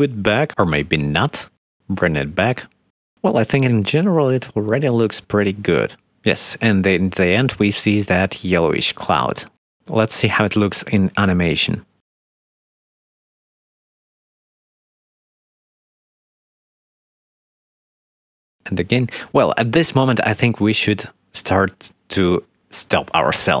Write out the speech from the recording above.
it back, or maybe not. Bring it back. Well, I think in general it already looks pretty good. Yes, and in the end we see that yellowish cloud. Let's see how it looks in animation. And again, well, at this moment I think we should start to stop ourselves.